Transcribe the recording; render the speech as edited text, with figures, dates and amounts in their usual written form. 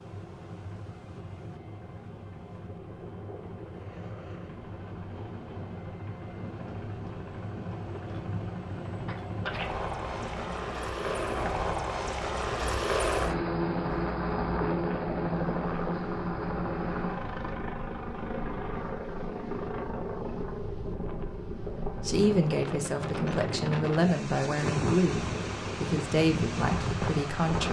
She even gave herself the complexion of a lemon by wearing blue, because Dave would like it pretty contrary.